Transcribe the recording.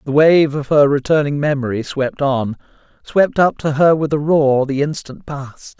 The wave of her returning memory swept on, swept up to her with a roar the instant past.